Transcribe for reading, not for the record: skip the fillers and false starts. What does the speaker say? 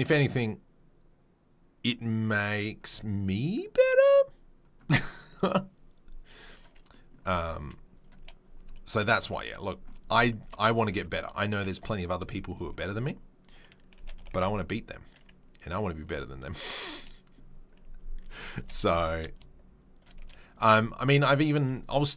If anything, it makes me better. So that's why, yeah, look, I want to get better. I know there's plenty of other people who are better than me, but I want to beat them, and I want to be better than them. So, I mean, I was